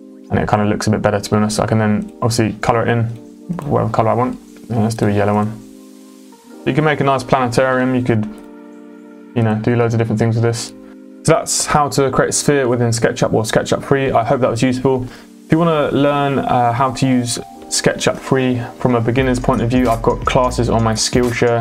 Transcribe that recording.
and it kind of looks a bit better, to be honest. So I can then obviously colour it in whatever colour I want. Let's do a yellow one. You can make a nice planetarium. You could, you know, do loads of different things with this. So that's how to create a sphere within SketchUp or SketchUp Free. I hope that was useful. If you want to learn how to use SketchUp Free from a beginner's point of view, I've got classes on my Skillshare